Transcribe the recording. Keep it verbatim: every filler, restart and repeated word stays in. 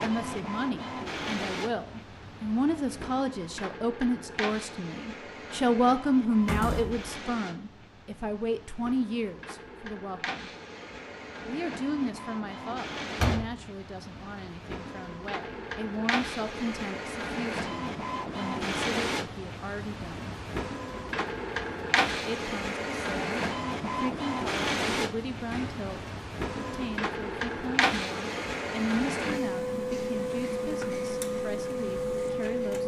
I must save money, and I will. And one of those colleges shall open its doors to me, shall welcome whom now it would spurn, if I wait twenty years for the welcome. We are doing this for my father, who naturally doesn't want anything thrown away. A warm self-content suffused him when he considered what he had already done. It comes to say, the creaking part of the witty brown tilt obtained for a few pounds more, and in this turn out it became Jude's business thrice a week to carry loaves